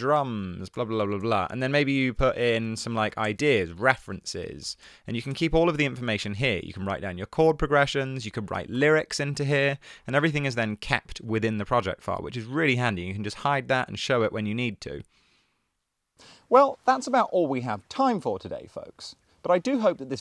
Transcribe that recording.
drums, blah, blah, blah, blah. And then maybe you put in some like ideas, references, and you can keep all of the information here. You can write down your chord progressions, you can write lyrics into here, and everything is then kept within the project file, which is really handy. You can just hide that and show it when you need to. Well, that's about all we have time for today, folks. But I do hope that this